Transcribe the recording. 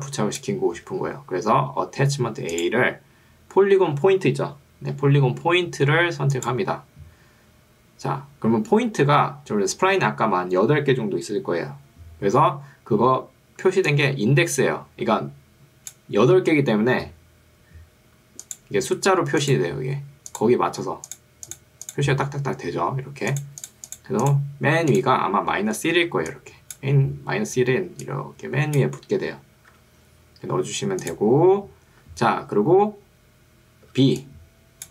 부착을 시키고 싶은 거예요. 그래서 attachment A를 폴리곤 포인트 있죠. 네, 폴리곤 포인트를 선택합니다. 자, 그러면 포인트가 좀 스플라인 아까만 8개 정도 있을 거예요. 그래서 그거 표시된 게 인덱스예요. 그러니까 8개이기 때문에 이게 숫자로 표시돼요. 이게 거기에 맞춰서 표시가 딱딱딱 되죠. 이렇게. 그래서 맨 위가 아마 -1일 거예요. 이렇게 -1은 이렇게 맨 위에 붙게 돼요. 이렇게 넣어주시면 되고, 자, 그리고 B